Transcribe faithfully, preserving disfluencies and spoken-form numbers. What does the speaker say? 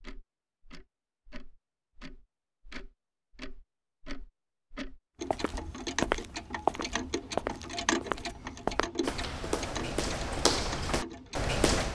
(no speech)